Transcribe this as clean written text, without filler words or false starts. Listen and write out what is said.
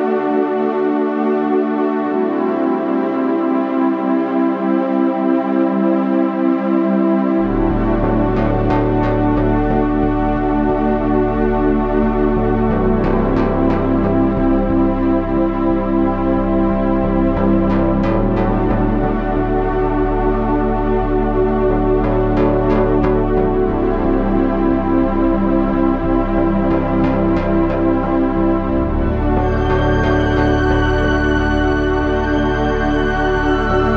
(no speech)